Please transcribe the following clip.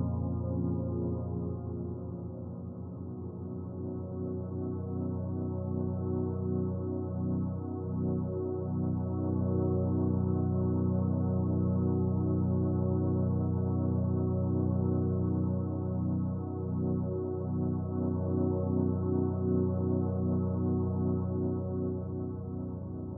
(no speech)